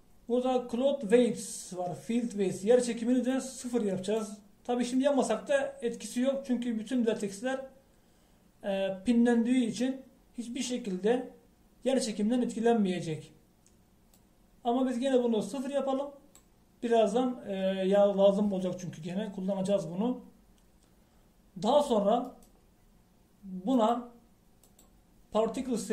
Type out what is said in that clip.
O da Claude Waves var. Field Waves. Yer çekimini de 0 yapacağız. Tabi şimdi yapmasak da etkisi yok. Çünkü bütün latexler pinlendiği için hiçbir şekilde yer çekiminden etkilenmeyecek. Ama biz gene bunu 0 yapalım. Birazdan yağ lazım olacak çünkü gene kullanacağız bunu. Daha sonra buna particle